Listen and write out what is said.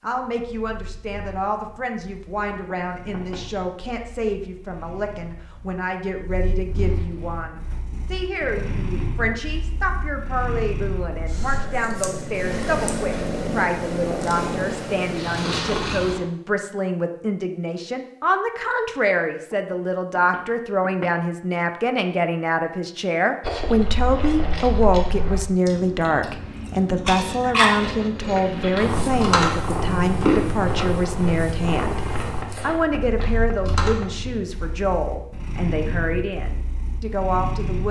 I'll make you understand that all the friends you've whined around in this show can't save you from a licking when I get ready to give you one. See here, you Frenchie, stop your parley-booing and march down those stairs double quick, cried the little doctor, standing on his tiptoes and bristling with indignation. On the contrary, said the little doctor, throwing down his napkin and getting out of his chair. When Toby awoke, it was nearly dark, and the bustle around him told very plainly that the time for departure was near at hand. I want to get a pair of those wooden shoes for Joel, and they hurried in to go off to the woods.